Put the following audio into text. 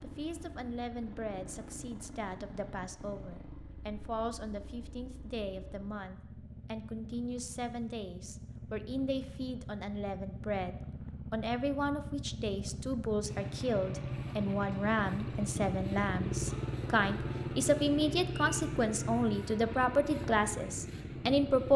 The Feast of Unleavened Bread succeeds that of the Passover, and falls on the 15th day of the month, and continues 7 days, wherein they feed on unleavened bread, on every one of which days 2 bulls are killed, and 1 ram, and 7 lambs. Kind is of immediate consequence only to the propertied classes, and in proportion